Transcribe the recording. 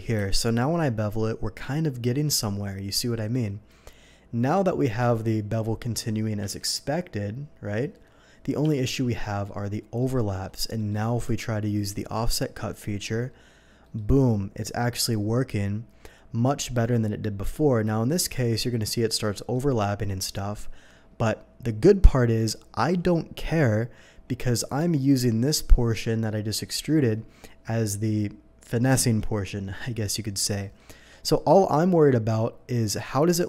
here. So now when I bevel it, we're kind of getting somewhere. You see what I mean? Now that we have the bevel continuing as expected, right? The only issue we have are the overlaps. And now if we try to use the offset cut feature, boom, it's actually working much better than it did before. Now in this case, you're going to see it starts overlapping and stuff. But the good part is I don't care because I'm using this portion that I just extruded as the finessing portion, I guess you could say. So all I'm worried about is how does it